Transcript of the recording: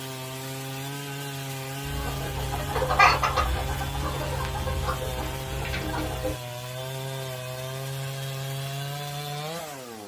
(no speech)